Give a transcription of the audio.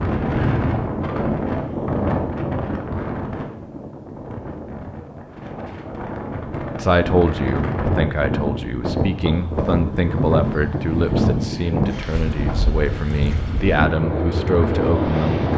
As I told you, think I told you, speaking with unthinkable effort through lips that seemed eternities away from me, the atom who strove to open them